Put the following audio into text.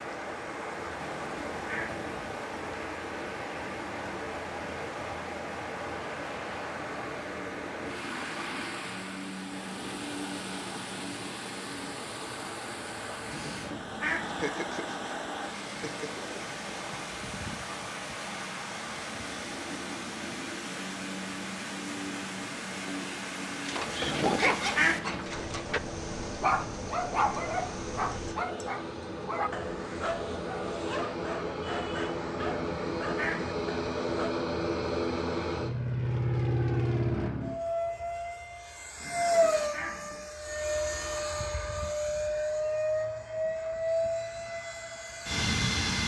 (no speech)